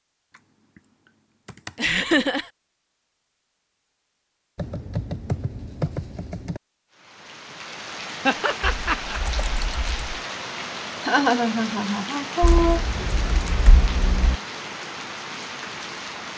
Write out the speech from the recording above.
(no speech)